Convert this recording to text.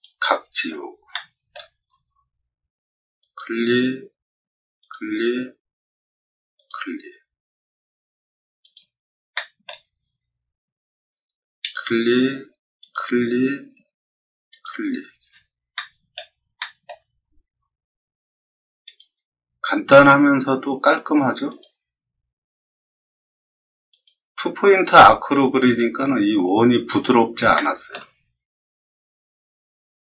각 지우 클릭 간단하면서도 깔끔하죠? 투포인트 아크로 그리니까 이 원이 부드럽지 않았어요.